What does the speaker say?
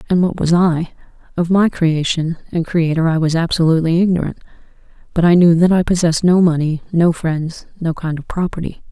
And what was I? Of my creation and creator I was absolutely ignorant, but I knew that I possessed no money, no friends, no kind of property.